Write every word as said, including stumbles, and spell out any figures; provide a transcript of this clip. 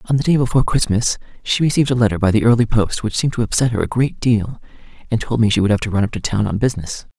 On the day before Christmas, she received a letter by the early post which seemed to upset her a great deal, and told me she would have to run up to town on business.